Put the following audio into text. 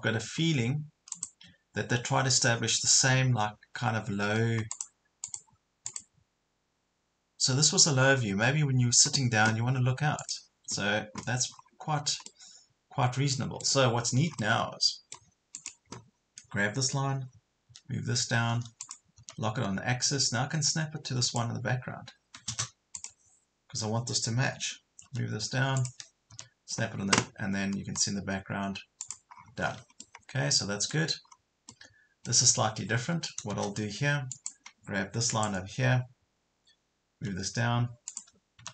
got a feeling that they try to establish the same like kind of low. So this was a low view. Maybe when you're sitting down you want to look out. So that's quite reasonable. So what's neat now is grab this line, move this down, lock it on the axis. Now I can snap it to this one in the background because I want this to match. Move this down, snap it on the, and then you can see in the background, done. Okay, so that's good. This is slightly different. What I'll do here, grab this line over here, move this down,